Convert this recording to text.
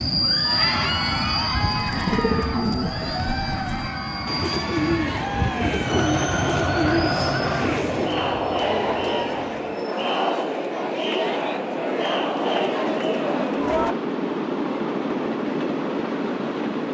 (no speech)